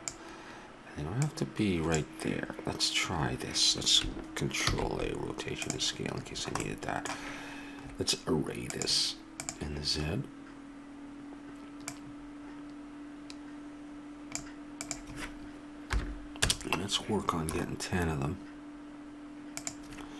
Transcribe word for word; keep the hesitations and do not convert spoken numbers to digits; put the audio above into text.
They don't have to be right there. Let's try this. Let's control a rotation and scale in case I needed that. Let's array this in the Z. And let's work on getting ten of them.